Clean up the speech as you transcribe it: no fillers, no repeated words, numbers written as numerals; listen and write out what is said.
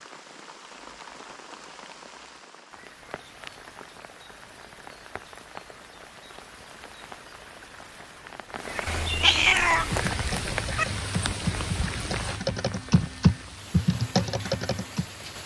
(no speech)